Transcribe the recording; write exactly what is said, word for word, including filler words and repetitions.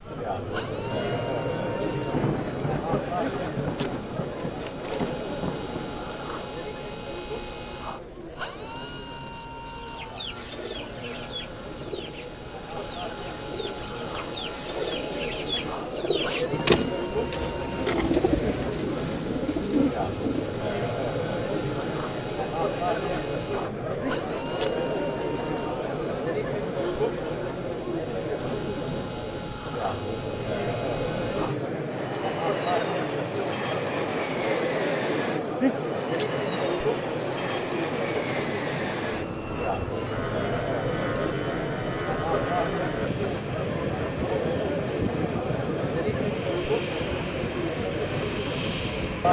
(no speech)